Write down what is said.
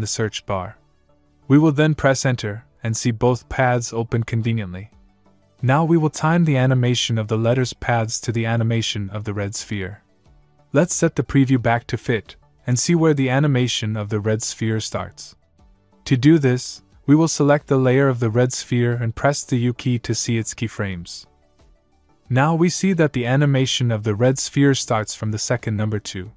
the search bar. We will then press enter and see both paths open conveniently. Now we will time the animation of the letter's paths to the animation of the red sphere. Let's set the preview back to fit and see where the animation of the red sphere starts. To do this, we will select the layer of the red sphere and press the U key to see its keyframes. Now we see that the animation of the red sphere starts from the second number 2.